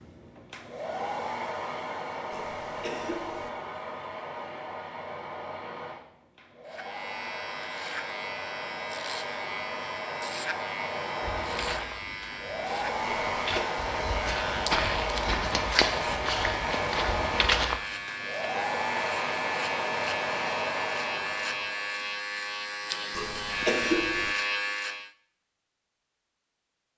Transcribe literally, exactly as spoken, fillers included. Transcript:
(no speech)